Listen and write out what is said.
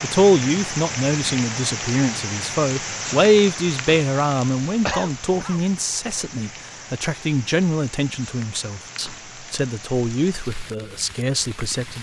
The tall youth, not noticing the disappearance of his foe, waved his bare arm and went on talking incessantly, attracting general attention to himself, said the tall youth with the scarcely perceptible